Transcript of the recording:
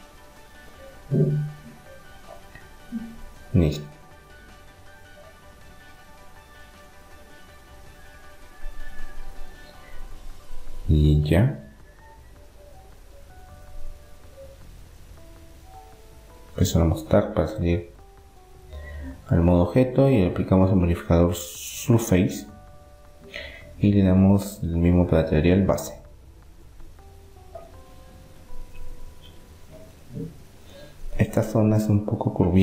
Nicht. Idzie. Empezamos a mostrar para salir al modo objeto y aplicamos el modificador Surface y le damos el mismo material base. Esta zona es un poco curvada.